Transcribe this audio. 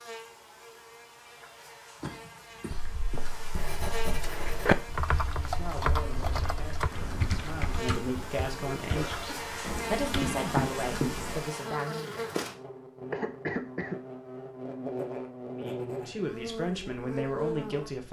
Gas going to end. What if he said, by the way, that this is bad? Two of these Frenchmen, when they were only guilty of